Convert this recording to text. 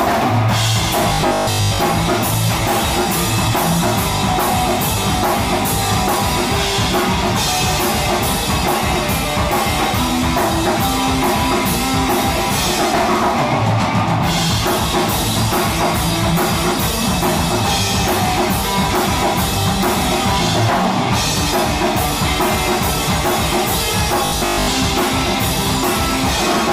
(no speech)